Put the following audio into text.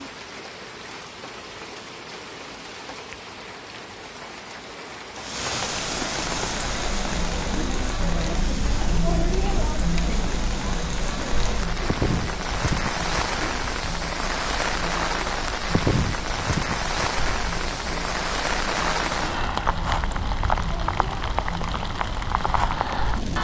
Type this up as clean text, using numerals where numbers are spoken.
(no speech)